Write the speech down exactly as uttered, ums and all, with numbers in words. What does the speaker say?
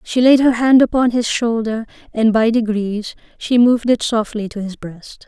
She laid her hand upon his shoulder, and by degrees she moved it softly to his breast.